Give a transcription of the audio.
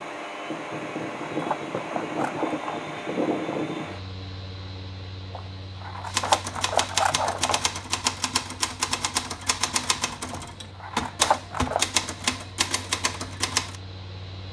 (no speech)